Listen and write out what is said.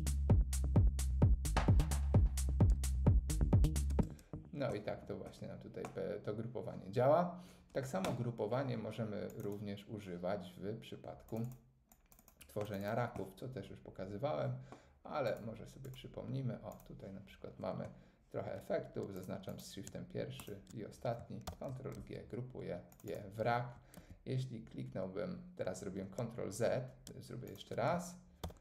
No i tak to właśnie nam tutaj to grupowanie działa. Tak samo grupowanie możemy również używać w przypadku tworzenia raków, co też już pokazywałem, ale może sobie przypomnimy. O, tutaj na przykład mamy trochę efektów, zaznaczam z shiftem pierwszy i ostatni, Ctrl-G, grupuję je w rak. Jeśli kliknąłbym, teraz zrobiłem Ctrl-Z, zrobię jeszcze raz,